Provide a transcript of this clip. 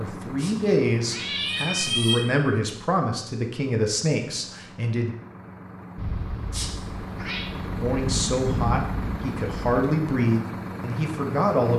For 3 days, Hassebu remembered his promise to the king of the snakes and did. Going so hot he could hardly breathe, and he forgot all